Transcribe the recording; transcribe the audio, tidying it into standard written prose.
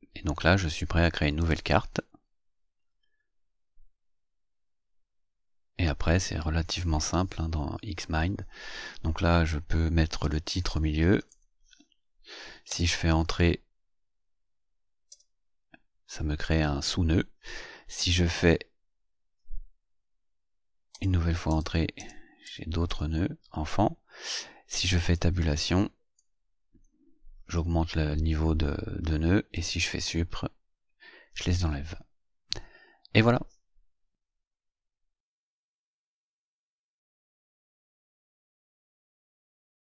Et donc là, je suis prêt à créer une nouvelle carte. Et après, c'est relativement simple hein, dans Xmind. Donc là, je peux mettre le titre au milieu. Si je fais entrer, ça me crée un sous-nœud. Si je fais une nouvelle fois entrer, j'ai d'autres nœuds enfants. Si je fais tabulation, j'augmente le niveau de nœuds. Et si je fais supr, je les enlève. Et voilà.